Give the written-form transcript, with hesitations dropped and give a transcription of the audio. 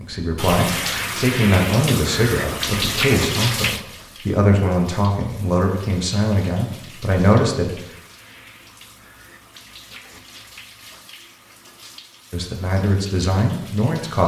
He replied, taking not only the cigarette, but the case also. The others went on talking. Loder became silent again, but I noticed that neither its design nor its cost